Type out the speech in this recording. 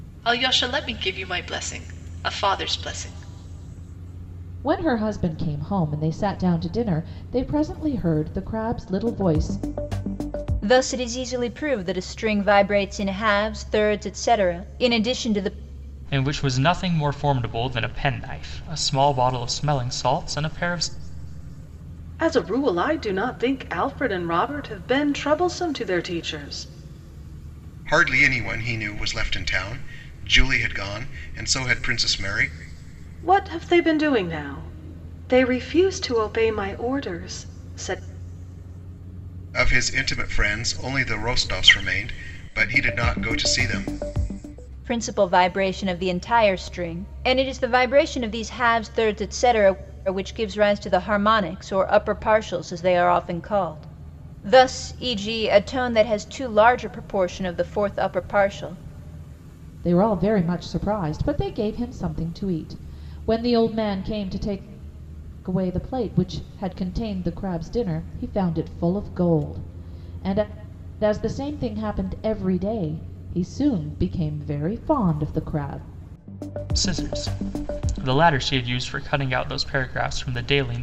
Alyosha, let me give you my blessing, a father's blessing." When her husband came home and they sat down to dinner, they presently heard the crab's little voice. "Thus it is easily proved that a string vibrates in halves, thirds, etc., in addition to the..." And which was nothing more formidable than a penknife, a small bottle of smelling salts, and a pair of... "As a rule, I do not think Alfred and Robert have been troublesome to their teachers." Hardly anyone he knew was left in town. Julie had gone, and so had Princess Mary. "What have they been doing now?" "They refuse to obey my orders," said... Of his intimate friends, only the Rostovs remained, but he did not go to see them. Principal vibration of the entire string, and it is the vibration of these halves, thirds, etc., which gives rise to the harmonics, or upper partials as they are often called. Thus, e.g., a tone that has too large a proportion of the fourth upper partial. They were all very much surprised, but they gave him something to eat. When the old man came to take away the plate which had contained the crab's dinner, he found it full of gold. And as the same thing happened every day, he soon became very fond of the crab. Scissors. The latter she had used for cutting out those paragraphs from the Daily